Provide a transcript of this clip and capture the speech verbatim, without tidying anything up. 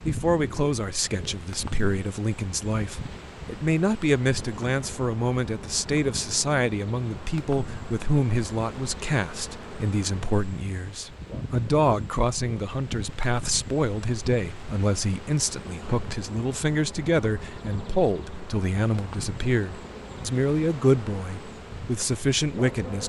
Before we close our sketch of this period of Lincoln's life, it may not be amiss to glance for a moment at the state of society among the people with whom his lot was cast in these important years. A dog crossing the hunter's path spoiled his day, unless he instantly hooked his little fingers together and pulled till the animal disappeared. It's merely a good boy, with sufficient wickedness